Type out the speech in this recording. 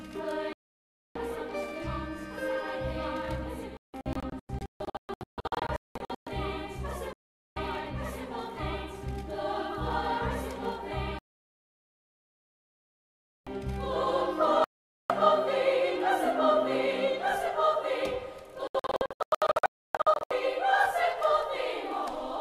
(no speech)